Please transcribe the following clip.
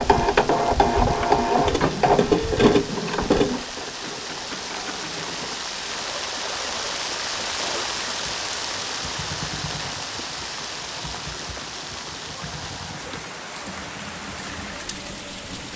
(no speech)